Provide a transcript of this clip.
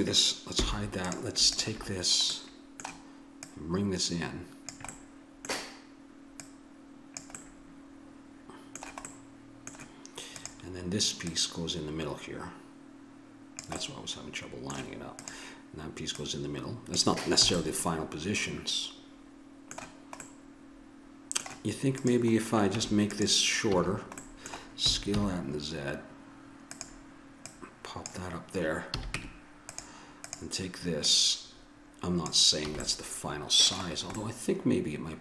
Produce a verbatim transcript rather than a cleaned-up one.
This, let's hide that. Let's take this and bring this in. And then this piece goes in the middle here. That's why I was having trouble lining it up. And that piece goes in the middle. That's not necessarily the final positions. You think maybe if I just make this shorter, scale that in the Z, pop that up there, and take this. I'm not saying that's the final size, although I think maybe it might